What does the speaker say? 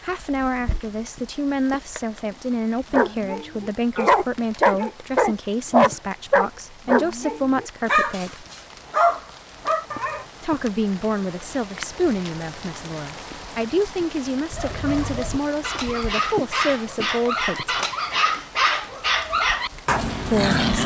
Half an hour after this the two men left Southampton in an open carriage with the banker's portmanteau, dressing-case and dispatch-box, and Joseph Wilmot's carpet-bag. "Talk of being born with a silver spoon in your mouth, Miss Laura. I do think as you must have come into this mortal sphere with a full service of gold plate." "Poor Miss